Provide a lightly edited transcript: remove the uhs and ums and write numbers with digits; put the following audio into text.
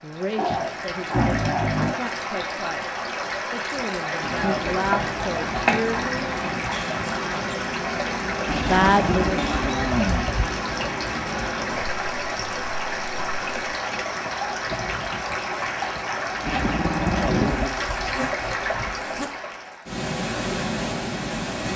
Great shot. So he's got a catch-point putt. 15 left for Kearney. Bad little shot.